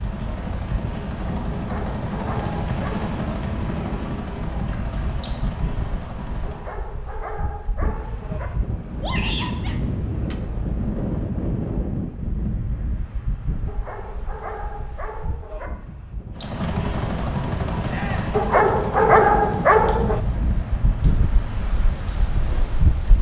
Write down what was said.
(no speech)